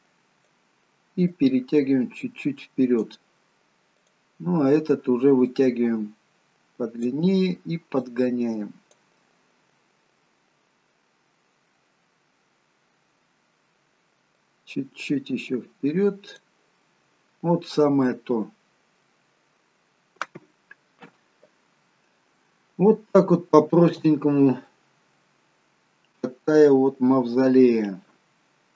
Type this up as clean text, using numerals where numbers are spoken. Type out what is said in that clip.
И перетягиваем чуть-чуть вперед. Ну а этот уже вытягиваем подлиннее и подгоняем. Чуть-чуть еще вперед. Вот самое то. Вот так вот по-простенькому. Такая вот мавзолея.